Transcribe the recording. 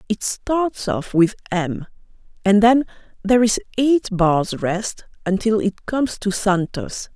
It starts off with M, and then there is 8 bars rest until it comes to Santos.